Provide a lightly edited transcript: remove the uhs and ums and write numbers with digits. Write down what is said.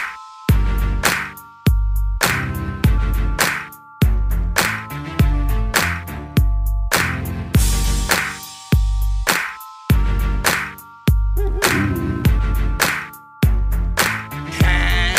(no speech)